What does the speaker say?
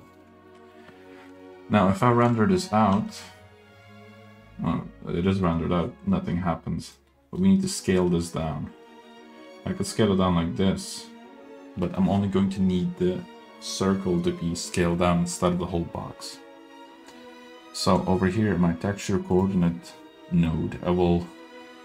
Now, if I render this out, oh, it is rendered out, nothing happens. But we need to scale this down. I could scale it down like this, but I'm only going to need the circle to be scaled down instead of the whole box. So over here, my texture coordinate node, I will